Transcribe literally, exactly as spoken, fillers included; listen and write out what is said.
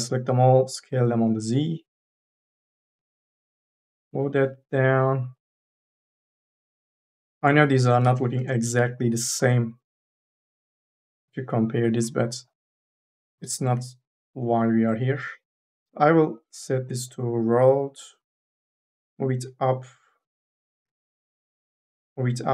select them all, scale them on the Z, move that down. I know these are not looking exactly the same if you compare this, but it's not why we are here. I will set this to world, move it up, move it up.